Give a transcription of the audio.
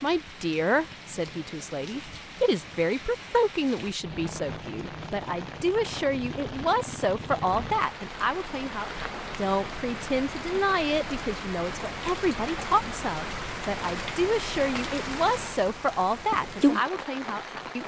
"My dear," said he to his lady, "it is very provoking that we should be so few. But I do assure you it was so for all that, and I will tell you how. Don't pretend to deny it, because you know it's what everybody talks of. But I do assure you it was so for all that, and I will tell you how.